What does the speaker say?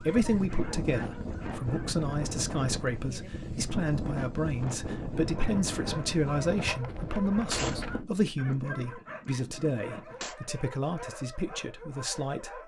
Everything we put together, from hooks and eyes to skyscrapers, is planned by our brains, but depends for its materialisation upon the muscles of the human body. As of today, the typical artist is pictured with a slight